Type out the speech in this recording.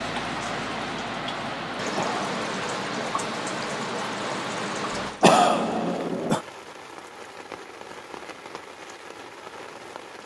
(no speech)